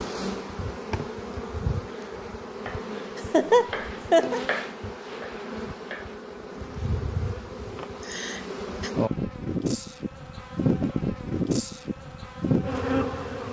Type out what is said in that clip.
(no speech)